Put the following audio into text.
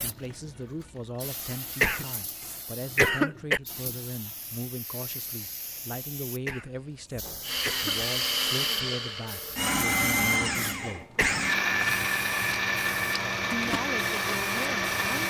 In places, the roof was all of 10 feet high, but as they penetrated further in, moving cautiously, lighting the way with every step, the walls sloped toward the back, nearer to the floor. Knowledge of your room,